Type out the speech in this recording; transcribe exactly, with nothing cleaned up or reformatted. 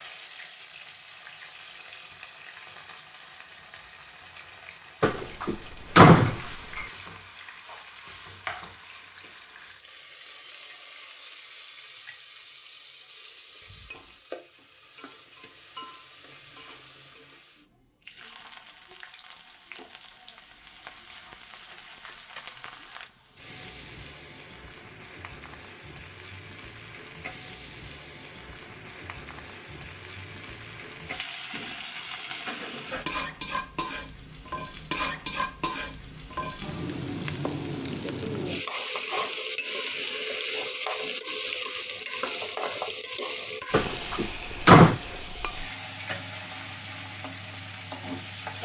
(no speech)